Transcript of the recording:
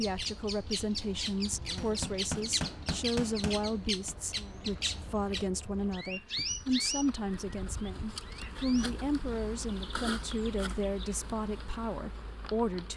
theatrical representations, horse races, shows of wild beasts, which fought against one another, and sometimes against men, whom the emperors in the plenitude of their despotic power ordered